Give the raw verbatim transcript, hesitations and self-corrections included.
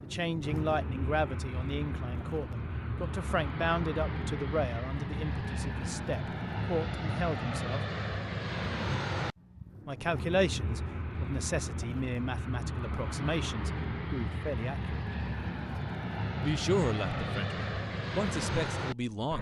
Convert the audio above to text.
The changing lightning gravity on the incline caught them. Doctor Frank bounded up to the rail under the impetus of his step, caught and held himself. My calculations, of necessity mere mathematical approximations, proved fairly accurate. Be sure, laughed the Frenchman. One suspects it will be long